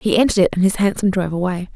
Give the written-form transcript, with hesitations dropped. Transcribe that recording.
He entered it and his hansom drove away.